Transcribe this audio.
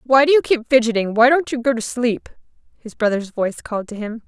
Why do you keep fidgeting? Why don't you go to sleep? His brother's voice called to him.